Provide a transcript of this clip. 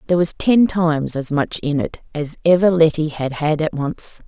There was 10 times as much in it as ever Letty had had at once.